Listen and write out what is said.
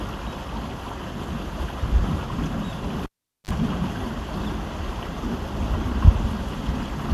(no speech)